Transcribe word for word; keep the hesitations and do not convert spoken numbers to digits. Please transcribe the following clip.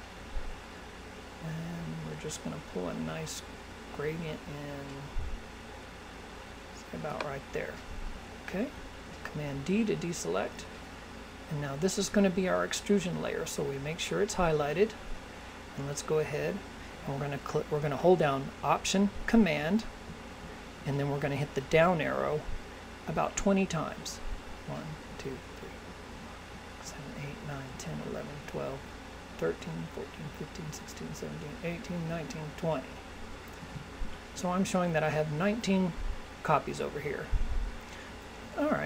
And we're just going to pull a nice gradient in about right there. Okay, Command D to deselect. And now this is going to be our extrusion layer, so we make sure it's highlighted. And let's go ahead and we're going to click, we're going to hold down Option Command, and then we're going to hit the down arrow about twenty times. one, two, three, seven, eight, nine, ten, eleven, twelve, thirteen, fourteen, fifteen, sixteen, seventeen, eighteen, nineteen, twenty. So I'm showing that I have nineteen copies over here. All right.